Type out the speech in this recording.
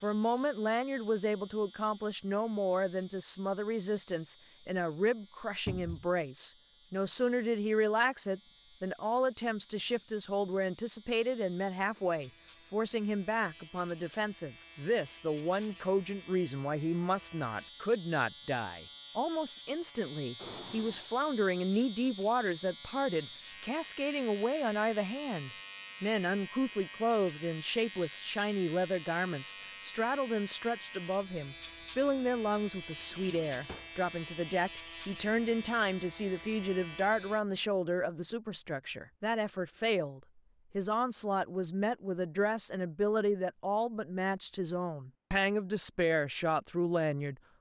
For a moment, Lanyard was able to accomplish no more than to smother resistance in a rib-crushing embrace. No sooner did he relax it than all attempts to shift his hold were anticipated and met halfway, forcing him back upon the defensive. This, the one cogent reason why he must not, could not die. Almost instantly, he was floundering in knee-deep waters that parted, cascading away on either hand. Men uncouthly clothed in shapeless, shiny leather garments straddled and stretched above him, filling their lungs with the sweet air. Dropping to the deck, he turned in time to see the fugitive dart around the shoulder of the superstructure. That effort failed. His onslaught was met with address and ability that all but matched his own. A pang of despair shot through Lanyard,